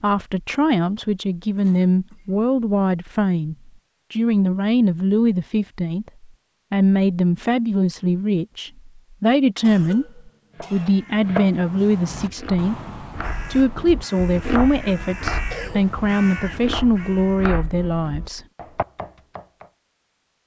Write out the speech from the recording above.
after triumphs which had given them worldwide fame during the reign of Louis XV and made them fabulously rich, they determined, with the advent of Louis XVI, to eclipse all their former efforts and crown the professional glory of their lives.